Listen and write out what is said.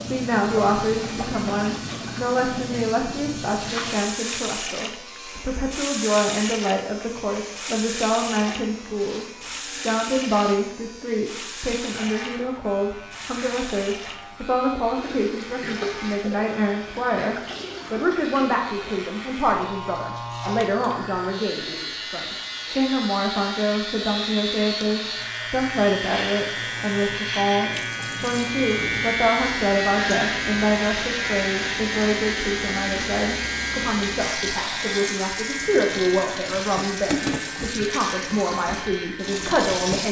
Free value offers become one, no less than the illustrious Bachelor Stanford Celestial, perpetual joy and delight of the course of the Salamancan schools, sound in body, discreet, patient under heat or cold, hunger or thirst, with all the qualifications requisite to make a knight-errant squire. But Richard won back his kingdom and pardoned his brother, and later on John regained his strength. Say no more, Sancho, said Don Quixote. Don't try to better it, and risk to fall. For in truth, what thou hast said of our death in thy rustic phrase is very good truth, I might have said, upon the just task of looking after the spiritual welfare of Robin Bed, which he accomplished more by a freeze of his cudgel on the